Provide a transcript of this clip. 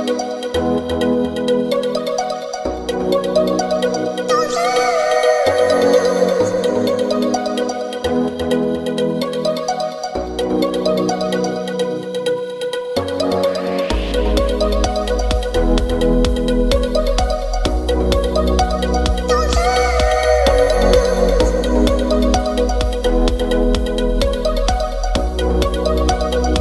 (no speech)